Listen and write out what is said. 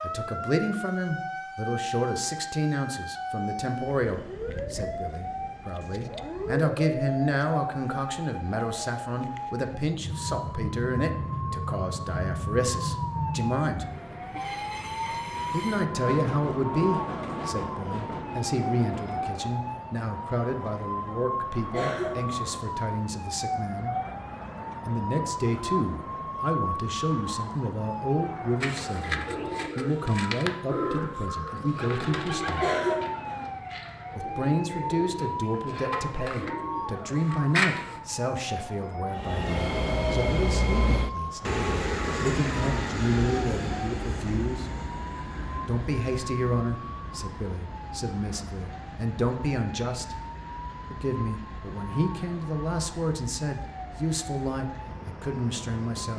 I took a bleeding from him, a little short of 16 ounces from the Temporio, said Billy proudly, and I'll give him now a concoction of meadow saffron with a pinch of saltpeter in it to cause diaphoresis. Do you mind? Didn't I tell you how it would be? Said Billy, as he re-entered the kitchen, now crowded by the work people, anxious for tidings of the sick man. And the next day, too, I want to show you something of our old river setting. We will come right up to the present if we go through history. With brains reduced, a durable debt to pay. To dream by night, sell Sheffield ware by day. So little sleeping place now, looking out dreamily over the beautiful views. Don't be hasty, Your Honor, said Billy, submissively, and don't be unjust. Forgive me, but when he came to the last words and said, useful life, I couldn't restrain myself.